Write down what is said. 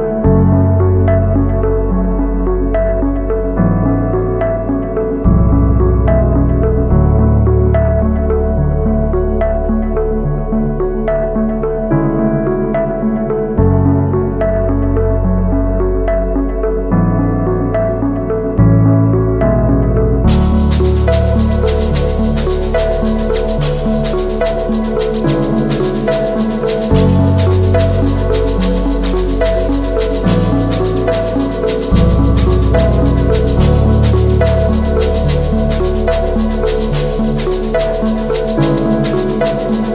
(no speech)